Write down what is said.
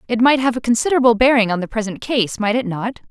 It might have a considerable bearing on the present case, might it not?